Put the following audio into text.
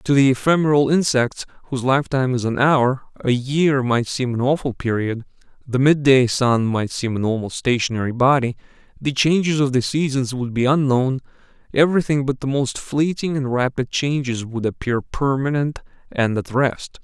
To the ephemeral insects, whose lifetime is an hour, a year might seem an awful period. The midday sun might seem an almost stationary body. The changes of the seasons would be unknown. Everything but the most fleeting and rapid changes would appear permanent and at rest.